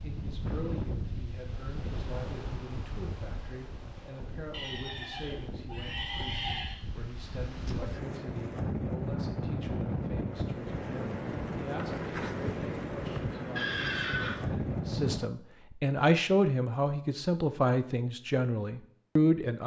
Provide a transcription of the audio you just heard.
In his early youth he had earned his livelihood in a tool factory, and apparently with the savings he went to Princeton, where he studied the electrical to be no less a teacher than the famous Joseph Haydn. He asked me a great many questions about the instrument and system, and I showed him how he could simplify things generally. Crude and